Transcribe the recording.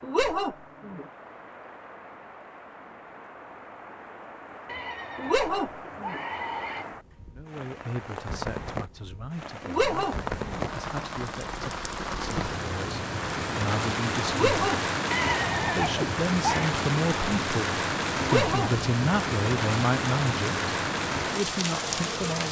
Woohoo! Woohoo! No way able to set what has arrived at the Woohoo! Has had the effect of flattening others rather than discouraging. They should then send for more people, thinking that in that way they might manage it. Would he not think them all